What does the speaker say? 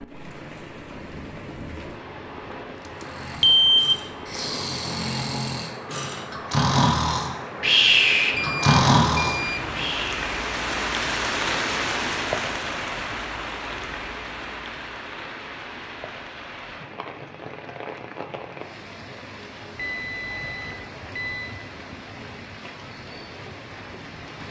(no speech)